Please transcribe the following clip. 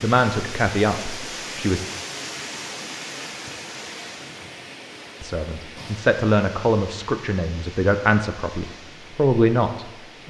The man took Kathy up. She was servant and set to learn a column of scripture names if they don't answer properly. Probably not.